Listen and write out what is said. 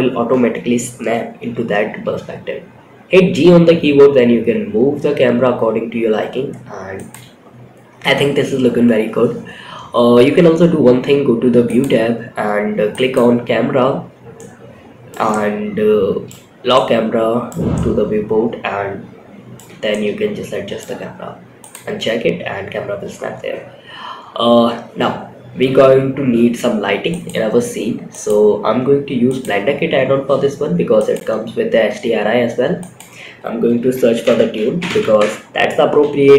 will automatically snap into that perspective. Hit G on the keyboard, then you can move the camera according to your liking, and I think this is looking very good. You can also do one thing, go to the view tab and click on camera and lock camera to the viewport, and then you can just adjust the camera and check it, and camera will snap there. Now we're going to need some lighting in our scene, so I'm going to use Blender Kit add-on for this one because it comes with the HDRI as well. I'm going to search for the tune because that's appropriate